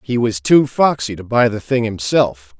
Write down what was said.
He was too foxy to buy the thing himself.